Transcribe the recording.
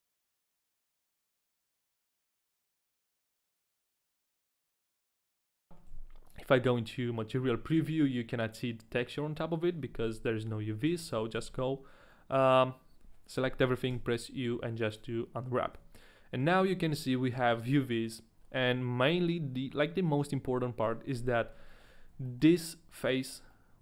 If I go into material preview, you cannot see the texture on top of it because there is no UV. So just go, select everything, press U, and just do unwrap. And now you can see we have UVs, and mainly the most important part is that this face